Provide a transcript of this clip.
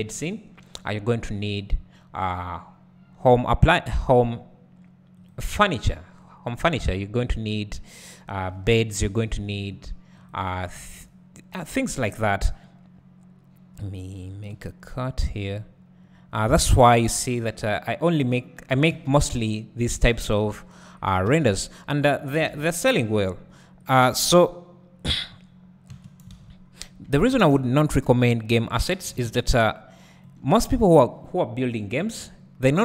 scene. You're going to need home furniture. You're going to need beds. You're going to need things like that. Let me make a cut here. That's why you see that I make mostly these types of renders, and they're selling well. So the reason I would not recommend game assets is that most people who are building games, they